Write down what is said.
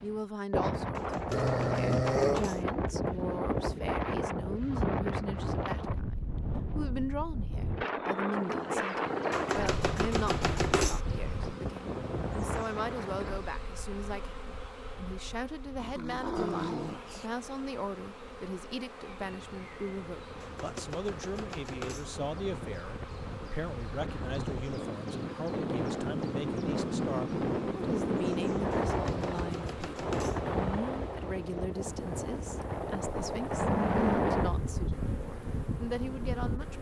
You will find all sorts of people, giants, dwarves, fairies, gnomes, and personages of that kind, who have been drawn here by the minions sent here. Well, I have not been stopped here, said the king, and so I might as well go back as soon as I can. And he shouted to the head man of the line to pass on the order that his edict of banishment be revoked. But some other German aviators saw the affair, apparently recognized our uniforms, and hardly gave us time to make a decent start. What is the meaning of this long line of people at regular distances? Asked the Sphinx. It was not suited for, and that he would get on much